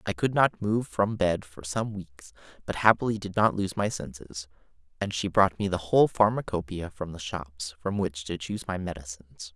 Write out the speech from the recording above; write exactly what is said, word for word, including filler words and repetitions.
I could not move from bed for some weeks, but happily did not lose my senses, and she brought me the whole pharmacopoeia from the shops from which to choose my medicines.